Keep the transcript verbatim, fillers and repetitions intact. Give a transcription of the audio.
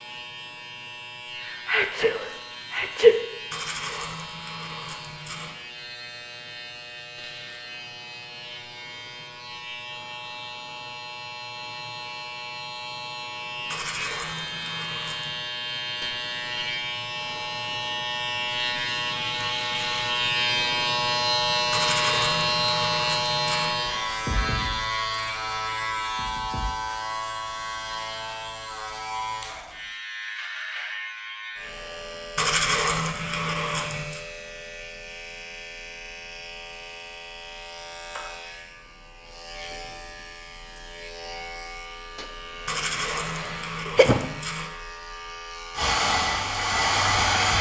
Achoo! Achoo!